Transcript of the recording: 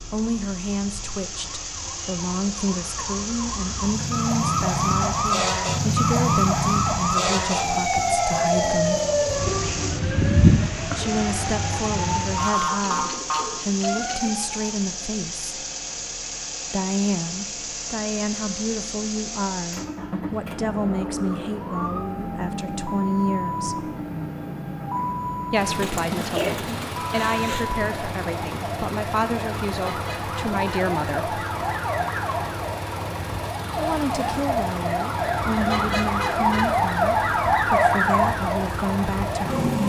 Only her hands twitched, her long fingers curling and uncurling spasmodically, and she buried them deep in her breeches pockets to hide them. She went a step forward, her head high, and looked him straight in the face. Diane, Diane, how beautiful you are. What devil makes me hate Raoul after 20 years? Yes, replied Matilda, and I am prepared for everything, but my father's refusal to my dear mother. I wanted to kill Raoul when he would not come with me, but for that I would have gone back to her.